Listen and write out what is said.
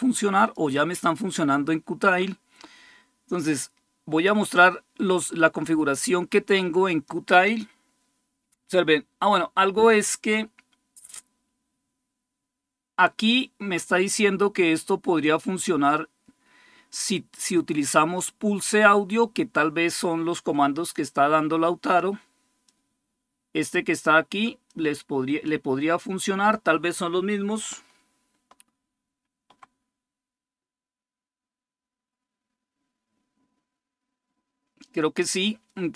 funcionar o ya me están funcionando en Qtile. Entonces voy a mostrar la configuración que tengo en Qtile. Observen, bueno, algo es que aquí me está diciendo que esto podría funcionar si utilizamos Pulse Audio, que tal vez son los comandos que está dando Lautaro. Este que está aquí le podría funcionar, tal vez son los mismos. Creo que sí.